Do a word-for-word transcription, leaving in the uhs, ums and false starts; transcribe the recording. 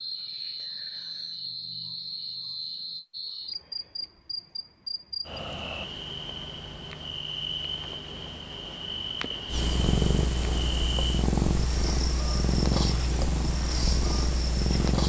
(no speech)